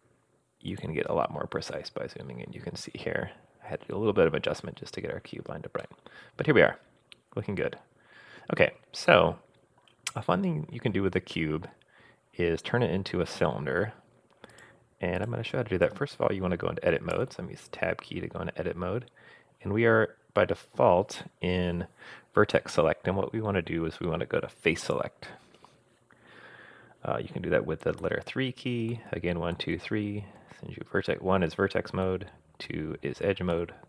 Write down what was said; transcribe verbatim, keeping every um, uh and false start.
you can get a lot more precise by zooming in. You can see here, I had to do a little bit of adjustment just to get our cube line to bright. But here we are, looking good. Okay, so a fun thing you can do with the cube is turn it into a cylinder. And I'm going to show you how to do that. First of all, you want to go into edit mode. So I'm going to use the tab key to go into edit mode. And we are by default in vertex select. And what we want to do is we want to go to face select. Uh, you can do that with the letter three key. Again, one, two, three. Sends you vertex. One is vertex mode. Two is edge mode.